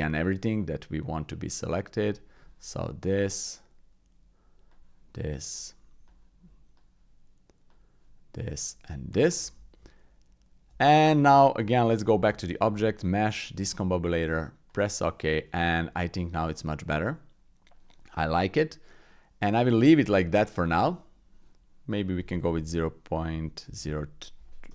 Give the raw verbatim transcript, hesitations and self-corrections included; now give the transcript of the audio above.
and everything that we want to be selected. So this, this, this, and this. And now again, let's go back to the object, mesh, discombobulator, press OK, and I think now it's much better. I like it, and I will leave it like that for now. Maybe we can go with zero point zero